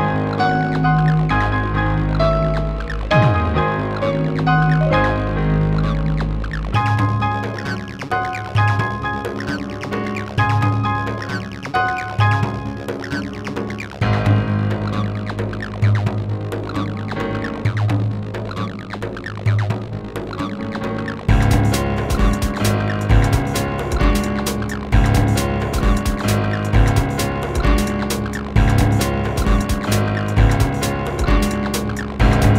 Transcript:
(no speech)